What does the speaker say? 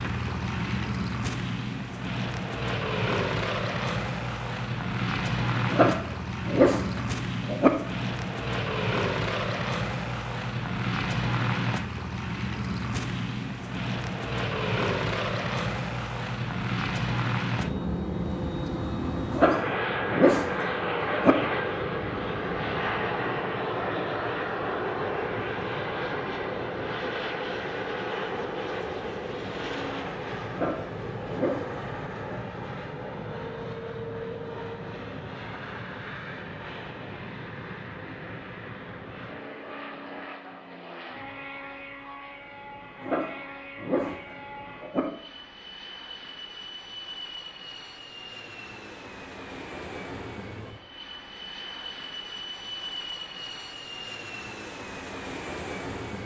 (no speech)